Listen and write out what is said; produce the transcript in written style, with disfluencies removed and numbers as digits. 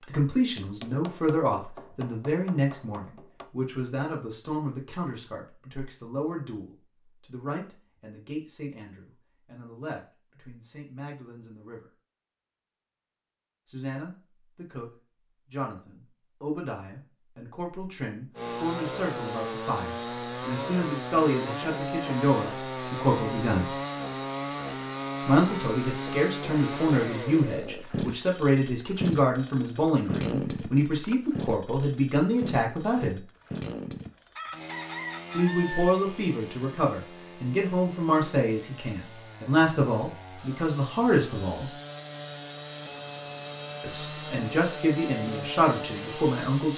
The completion was no further off than the very next morning, which was that of the storm of the counterscarp betwixt the lower Dool to the right and the Gate St. Andrew, and on the left between St. Magdalen's and the river. Susanna, the cook, Jonathan, Obadiah, and Corporal Trim formed a circle about the fire, and as soon as the scullion had shut the kitchen door, the corporal begun. My Uncle Toby had scarce turned the corner of his yew hedge, which separated his kitchen garden from his bowling green, when he perceived the corporal had begun the attack without him. He would poor Le Fever to recover, and get home from Marseilles as he can; and last of all, because the hardest of all, and just give the enemy a shot or two before my Uncle